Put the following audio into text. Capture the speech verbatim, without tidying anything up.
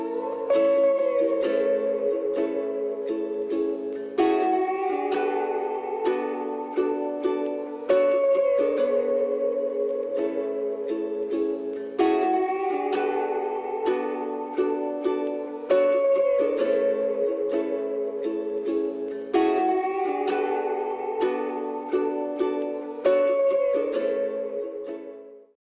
(no speech)